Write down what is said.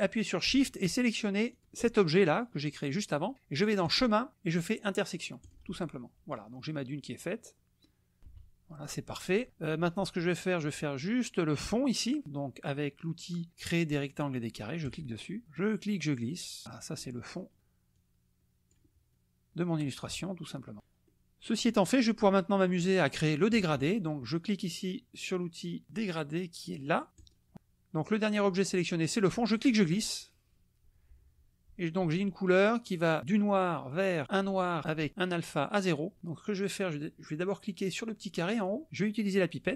appuyer sur Shift et sélectionner cet objet-là que j'ai créé juste avant. Et je vais dans Chemin et je fais Intersection, tout simplement. Voilà, donc j'ai ma dune qui est faite. Voilà, c'est parfait. Maintenant, ce que je vais faire juste le fond ici. Donc, avec l'outil Créer des rectangles et des carrés, je clique dessus. Je clique, je glisse. Voilà, ça, c'est le fond de mon illustration, tout simplement. Ceci étant fait, je vais pouvoir maintenant m'amuser à créer le dégradé. Donc, je clique ici sur l'outil Dégradé qui est là. Donc, le dernier objet sélectionné, c'est le fond. Je clique, je glisse. Et donc, j'ai une couleur qui va du noir vers un noir avec un alpha à 0. Donc, ce que je vais faire, je vais d'abord cliquer sur le petit carré en haut. Je vais utiliser la pipette.